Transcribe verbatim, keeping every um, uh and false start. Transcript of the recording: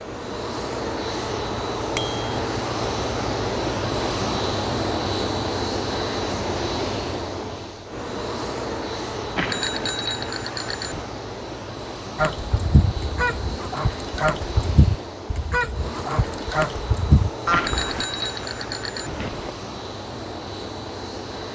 (no speech)